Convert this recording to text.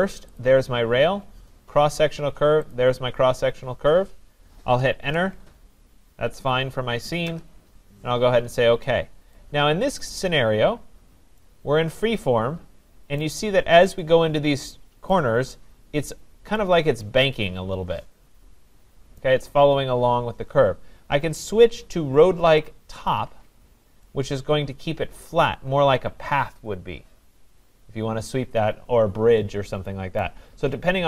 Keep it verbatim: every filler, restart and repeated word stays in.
First, there's my rail, cross-sectional curve, there's my cross-sectional curve. I'll hit enter. That's fine for my scene. And I'll go ahead and say OK. Now in this scenario, we're in freeform, and you see that as we go into these corners, it's kind of like it's banking a little bit. Okay, it's following along with the curve. I can switch to road-like top, which is going to keep it flat, more like a path would be, if you want to sweep that, or a bridge or something like that. So depending on